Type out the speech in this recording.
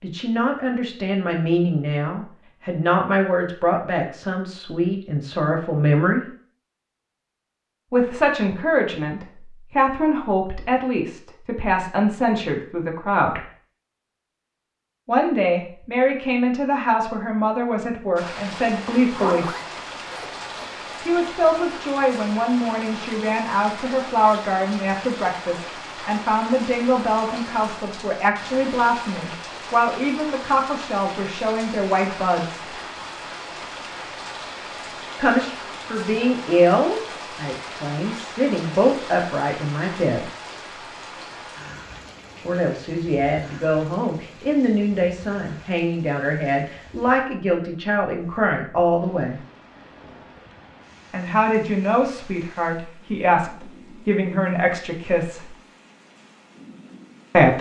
Did she not understand my meaning now? Had not my words brought back some sweet and sorrowful memory? With such encouragement, Catherine hoped at least to pass uncensured through the crowd. One day, Mary came into the house where her mother was at work and said gleefully. She was filled with joy when one morning she ran out to her flower garden after breakfast and found the dingle bells and cowslips were actually blossoming, while even the cockle shells were showing their white buds. Punished for being ill? I exclaimed, sitting bolt upright in my bed. Poor little Susie had to go home in the noonday sun, hanging down her head like a guilty child and crying all the way. And how did you know, sweetheart? He asked, giving her an extra kiss.